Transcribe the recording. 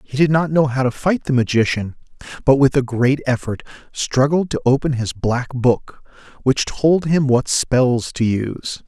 He did not know how to fight the magician, but with a great effort struggled to open his black book, which told him what spells to use.